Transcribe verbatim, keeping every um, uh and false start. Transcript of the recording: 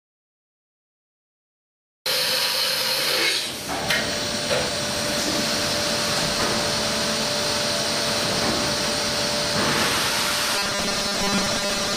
(no speech)